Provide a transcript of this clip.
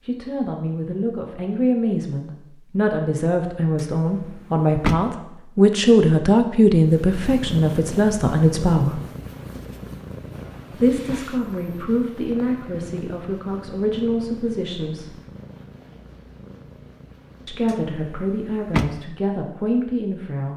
She turned on me with a look of angry amazement. Not undeserved, I was on my part, which showed her dark beauty in the perfection of its luster and its power. This discovery proved the inaccuracy of Lecoq's original suppositions. She gathered her pretty eyebrows together quaintly in a frown.